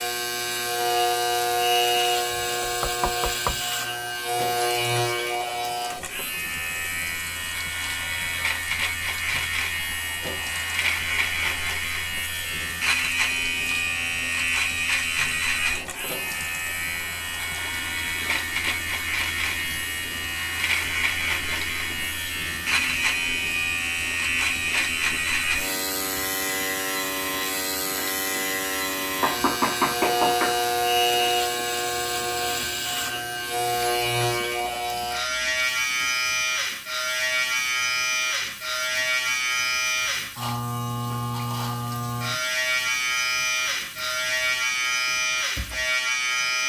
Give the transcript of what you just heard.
(no speech)